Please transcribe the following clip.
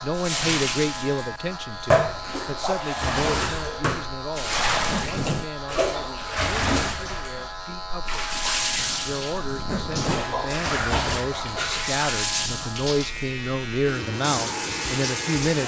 no one paid a great deal of attention to it, but suddenly, for no apparent reason at all, once again our soldiers flew into the air feet upwards. Their orders were sent to abandon their posts and scattered, but the noise came no nearer the mouth, and in a few minutes